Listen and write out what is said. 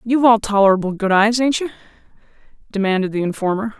You've all tolerable good eyes, ain't you? Demanded the informer.